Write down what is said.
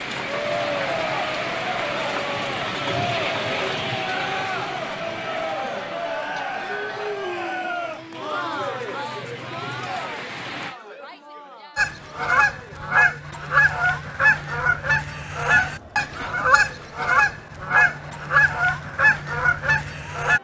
(no speech)